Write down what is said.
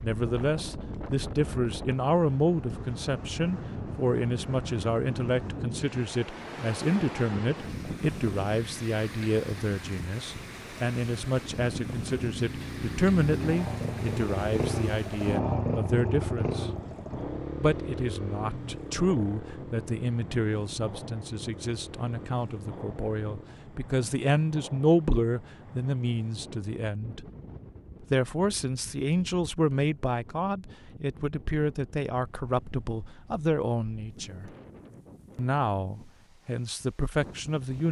Nevertheless, this differs in our mode of conception, for inasmuch as our intellect considers it as indeterminate, it derives the idea of their genus, and inasmuch as it considers it determinately, it derives the idea of their difference. But it is not true that the immaterial substances exist on account of the corporeal, because the end is nobler than the means to the end. Therefore, since the angels were made by God, it would appear that they are corruptible of their own nature. Now, hence the perfection of the universe